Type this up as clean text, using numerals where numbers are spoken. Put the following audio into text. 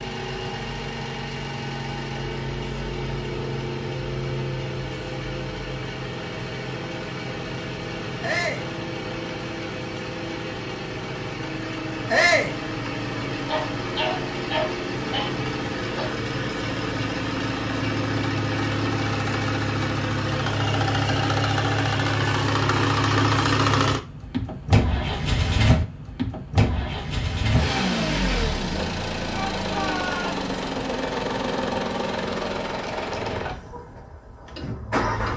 Hey! Hey!